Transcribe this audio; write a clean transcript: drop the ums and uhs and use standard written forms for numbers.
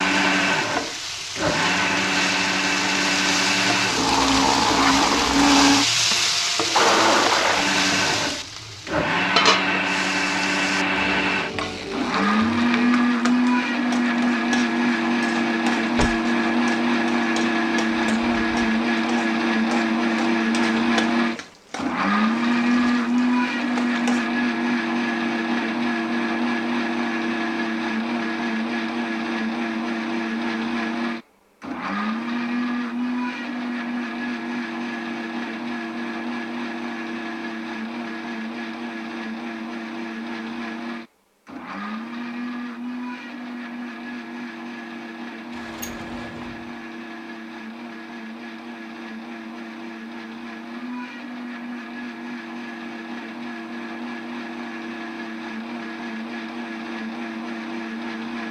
(no speech)